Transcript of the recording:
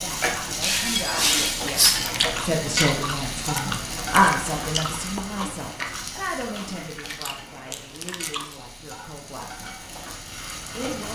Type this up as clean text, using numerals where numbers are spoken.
said the shoulder man's fine. I'm something I've seen myself. And I don't intend to be brought by a leading like your co-wife.